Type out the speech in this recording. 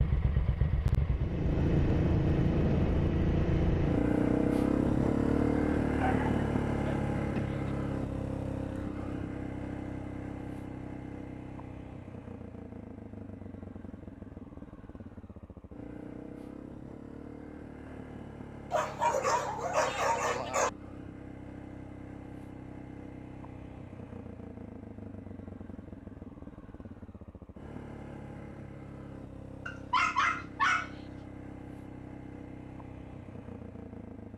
(no speech)